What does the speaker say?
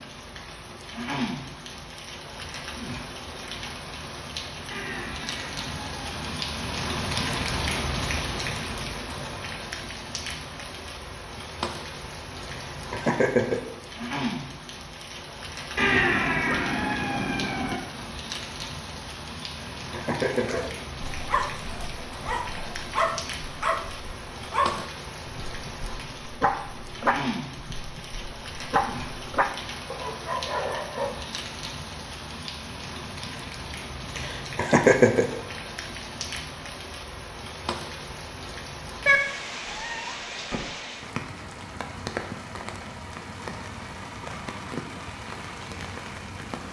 (no speech)